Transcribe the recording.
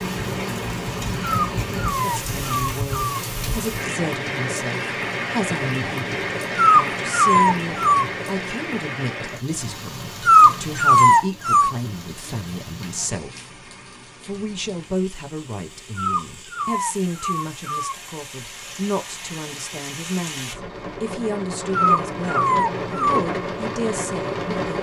Has exerted himself, as I knew. After seeing me, I cannot admit Mrs. Grant to have an equal claim with Fanny and myself, for we shall both have a right in you. I have seen too much of Mr. Crawford not to understand his manners. If he understood me as well, he would, I dare say,